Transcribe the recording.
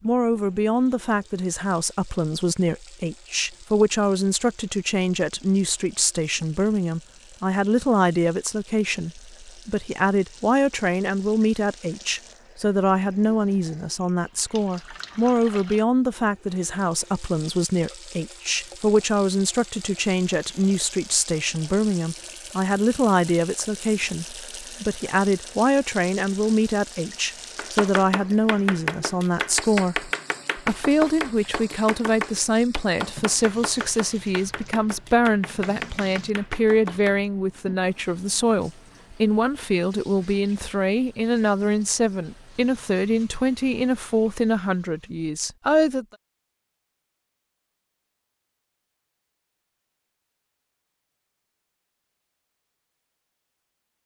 Moreover, beyond the fact that his house, Uplands, was near H, for which I was instructed to change at New Street Station, Birmingham, I had little idea of its location. But he added, "Wire train and we'll meet at H," so that I had no uneasiness on that score. Moreover, beyond the fact that his house, Uplands, was near H, for which I was instructed to change at New Street Station, Birmingham, I had little idea of its location. But he added, "Wire train and we'll meet at H," so that I had no uneasiness on that score. A field in which we cultivate the same plant for several successive years becomes barren for that plant in a period varying with the nature of the soil. In one field it will be in 3, in another in 7, in a third in 20, in a fourth in 100 years. Oh, that